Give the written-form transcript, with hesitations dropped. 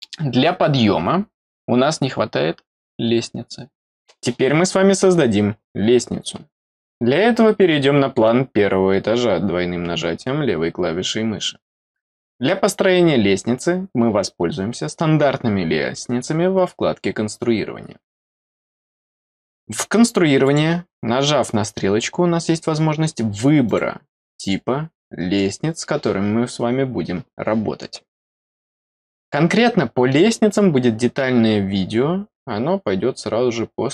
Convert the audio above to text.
Для подъема у нас не хватает лестницы. Теперь мы с вами создадим лестницу. Для этого перейдем на план первого этажа двойным нажатием левой клавишей мыши. Для построения лестницы мы воспользуемся стандартными лестницами во вкладке «Конструирование». В конструировании, нажав на стрелочку, у нас есть возможность выбора типа лестниц, с которыми мы с вами будем работать. Конкретно по лестницам будет детальное видео, оно пойдет сразу же после